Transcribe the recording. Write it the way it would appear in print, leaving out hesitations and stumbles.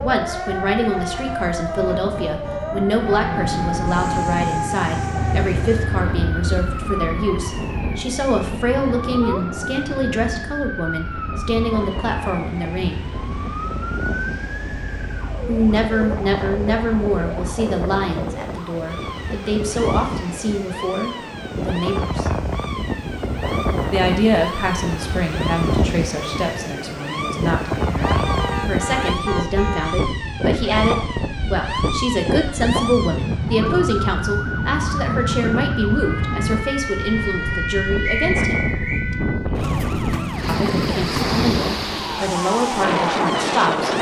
Once, when riding on the streetcars in Philadelphia, when no black person was allowed to ride inside, every fifth car being reserved for their use, she saw a frail-looking and scantily dressed colored woman standing on the platform in the rain, who never more will see the lions at the door that they've so often seen before, the neighbors. The idea of passing the spring and having to trace our steps next morning was not to be heard. For a second, he was dumbfounded, but he added, "Well, she's a good, sensible woman." The opposing counsel asked that her chair might be moved, as her face would influence the jury against him. Topic of cancel on the middle, where the lower part of the chart stops